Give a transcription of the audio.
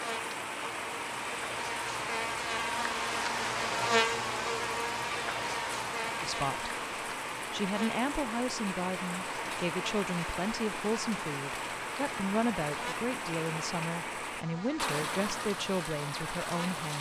Spot. She had an ample house and garden, gave the children plenty of wholesome food, let them run about a great deal in the summer, and in winter dressed their chilblains with her own hands.